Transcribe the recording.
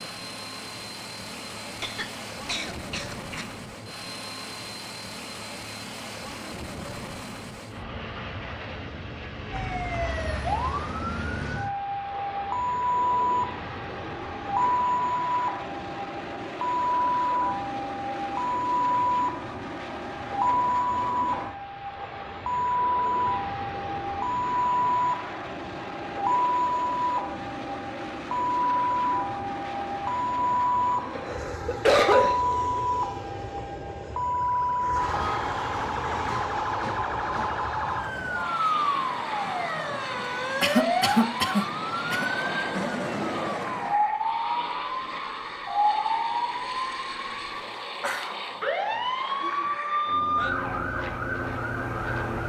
(no speech)